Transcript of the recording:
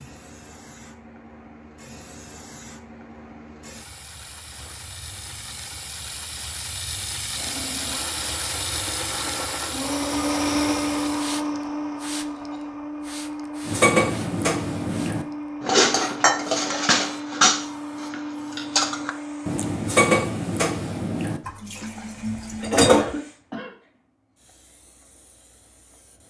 (no speech)